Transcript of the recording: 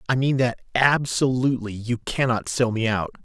I mean that absolutely you cannot sell me out.